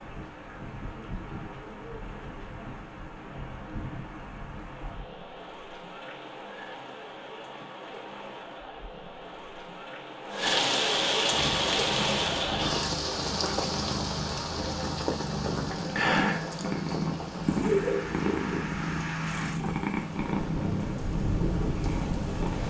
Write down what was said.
(no speech)